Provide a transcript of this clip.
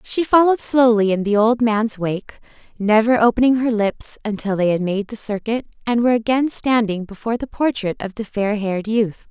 She followed slowly in the old man's wake, never opening her lips until they had made the circuit and were again standing before the portrait of the fair-haired youth.